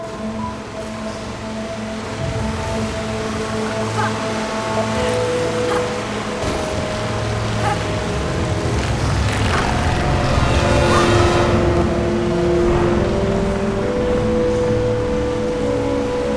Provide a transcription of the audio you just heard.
(no speech)